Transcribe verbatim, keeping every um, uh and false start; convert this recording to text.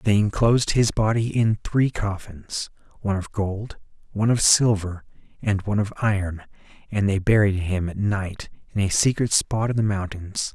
They enclosed his body in three coffins, one of gold, one of silver, and one of iron, and they buried him at night in a secret spot in the mountains.